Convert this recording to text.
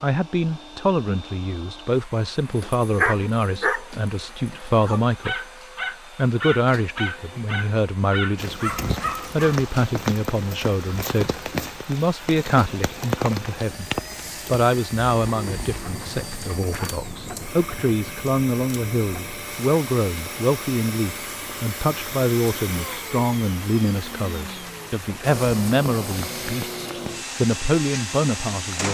I had been tolerantly used both by simple Father Apollinaris and astute Father Michael, and the good Irish deacon, when he heard of my religious weakness, had only patted me upon the shoulder and said, "You must be a Catholic and come to heaven." But I was now among a different sect of Orthodox. Oak trees clung along the hills, well-grown, wealthy in leaf, and touched by the autumn with strong and luminous colours, of the ever-memorable beast, the Napoleon Bonaparte of the